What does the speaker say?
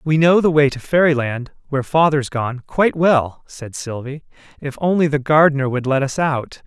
"We know the way to Fairyland, where Father's gone, quite well," said Sylvie, "if only the gardener would let us out."